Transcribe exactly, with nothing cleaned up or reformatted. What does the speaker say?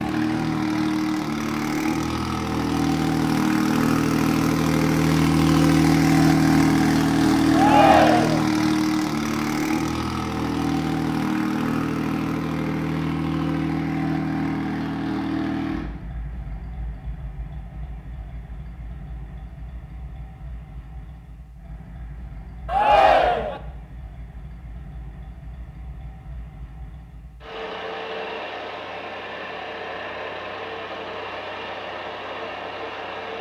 (no speech)